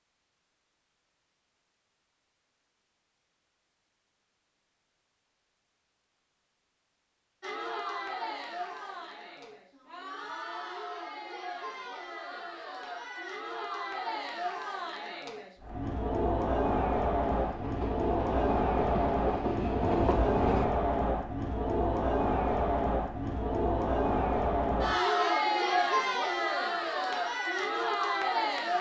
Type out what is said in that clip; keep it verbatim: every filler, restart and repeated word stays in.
(no speech)